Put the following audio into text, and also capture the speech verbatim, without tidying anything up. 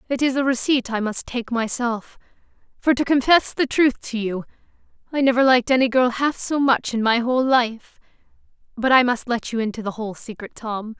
It is a receipt I must take myself. For to confess the truth to you, I never liked any girl half so much in my whole life. But I must let you into the whole secret, Tom.